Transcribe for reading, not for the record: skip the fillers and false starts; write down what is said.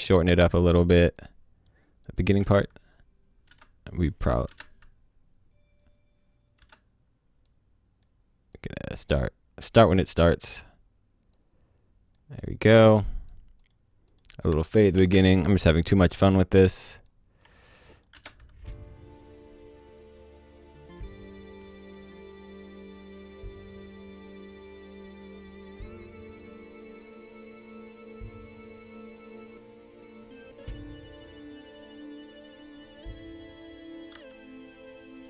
shorten it up a little bit. The beginning part. We probably gonna start when it starts. There we go. A little fade at the beginning. I'm just having too much fun with this.